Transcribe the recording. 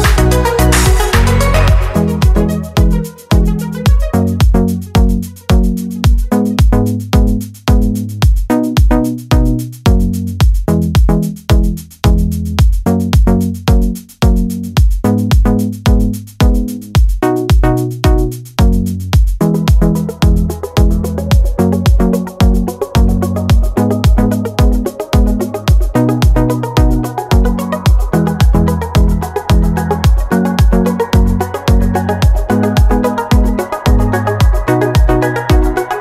(no speech)